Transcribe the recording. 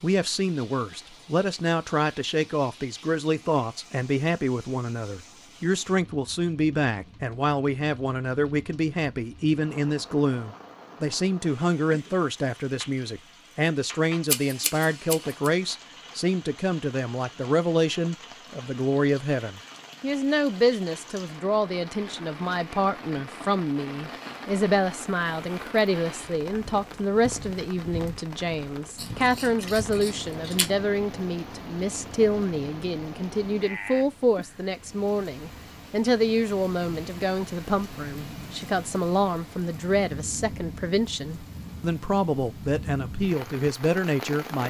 We have seen the worst. Let us now try to shake off these grisly thoughts and be happy with one another. Your strength will soon be back, and while we have one another, we can be happy even in this gloom. They seem to hunger and thirst after this music, and the strains of the inspired Celtic race seem to come to them like the revelation of the glory of heaven. He has no business to withdraw the attention of my partner from me. Isabella smiled incredulously and talked the rest of the evening to James. Catherine's resolution of endeavoring to meet Miss Tilney again continued in full force the next morning, until the usual moment of going to the pump room. She felt some alarm from the dread of a second prevention. Than probable that an appeal to his better nature might